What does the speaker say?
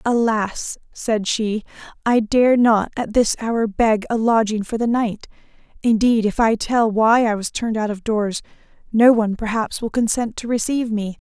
"Alas," said she, "I dare not at this hour beg a lodging for the night. Indeed, if I tell why I was turned out of doors, no one perhaps will consent to receive me.